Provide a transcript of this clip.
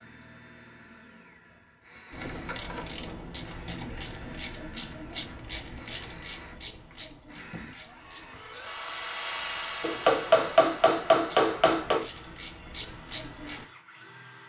(no speech)